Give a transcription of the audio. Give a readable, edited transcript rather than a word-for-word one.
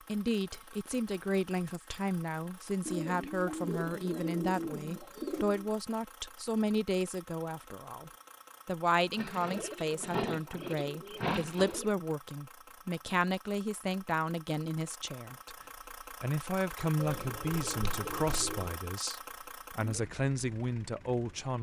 Indeed, it seemed a great length of time now since he had heard from her even in that way, though it was not so many days ago after all. The white in Carling's face had turned to grey, his lips were working. Mechanically he sank down again in his chair. And if I have come like a besom to cross spiders, and as a cleansing wind to old charnel